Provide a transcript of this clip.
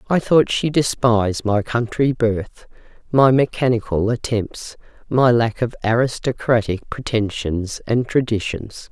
I thought she despised my country birth, my mechanical attempts, my lack of aristocratic pretensions and traditions.